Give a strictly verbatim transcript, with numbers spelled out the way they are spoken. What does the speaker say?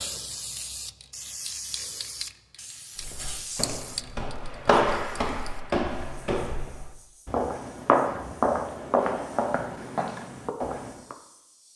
(no speech)